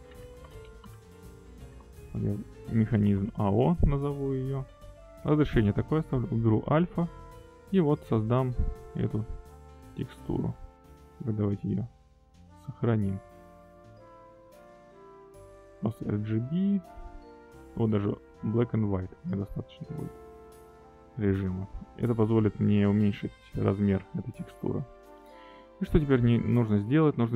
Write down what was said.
Механизм АО назову ее. Разрешение такое оставлю. Уберу альфа. И вот создам эту текстуру. Давайте ее сохраним. Просто RGB. Вот даже Black and White недостаточно будет режима. Это позволит мне уменьшить размер этой текстуры. И что теперь не нужно сделать? Нужно